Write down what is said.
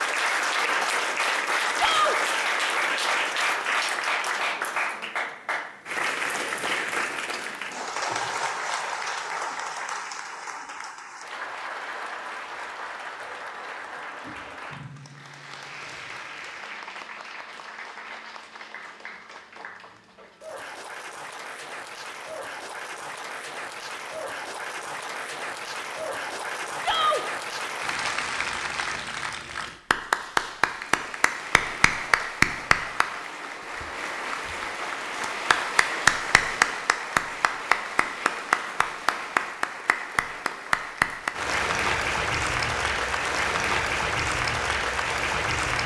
(no speech)